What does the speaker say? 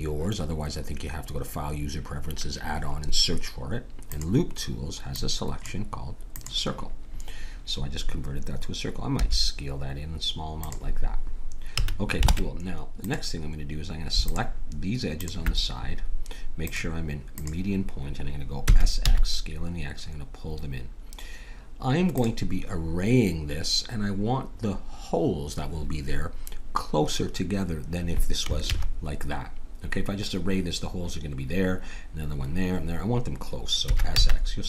yours. Otherwise, I think you have to go to File, User Preferences, Add-on, and search for it. And Loop Tools has a selection called Circle. So I just converted that to a circle. I might scale that in a small amount like that. Okay, cool. Now, the next thing I'm going to do is I'm going to select these edges on the side, make sure I'm in median point, and I'm going to go SX, scale in the X, I'm going to pull them in. I'm going to be arraying this, and I want the holes that will be there closer together than if this was like that. Okay, if I just array this, the holes are going to be there, another one there, and there. I want them close, so SX. You'll